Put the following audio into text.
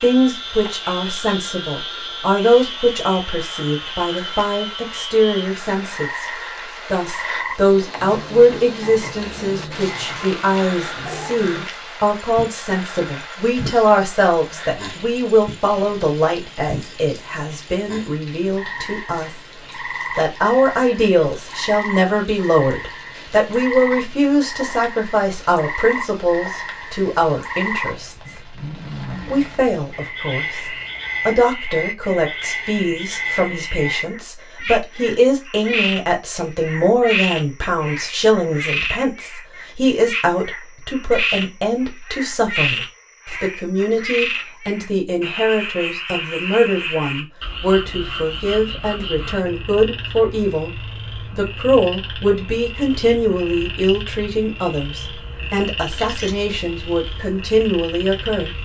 Things which are sensible are those which are perceived by the 5 exterior senses. Thus, those outward existences which the eyes see are called sensible. We tell ourselves that we will follow the light as it has been revealed to us, that our ideals shall never be lowered, that we will refuse to sacrifice our principles to our interests. We fail, of course. A doctor collects fees from his patients, but he is aiming at something more than pounds, shillings, and pence. He is out to put an end to suffering. If the community and the inheritors of the murdered one were to forgive and return good for evil, the cruel would be continually ill-treating others, and assassinations would continually occur.